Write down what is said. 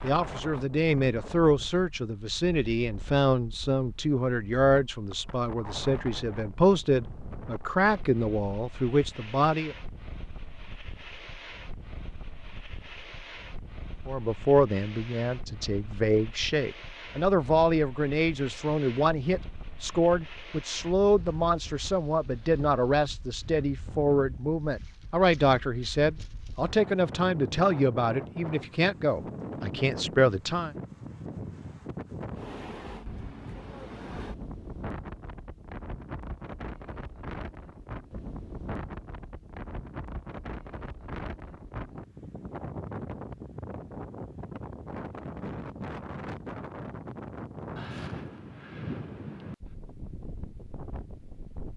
The officer of the day made a thorough search of the vicinity and found some 200 yards from the spot where the sentries had been posted, a crack in the wall through which the body or before them began to take vague shape. Another volley of grenades was thrown and one hit scored, which slowed the monster somewhat but did not arrest the steady forward movement. "All right, Doctor," he said. "I'll take enough time to tell you about it, even if you can't go." "I can't spare the time."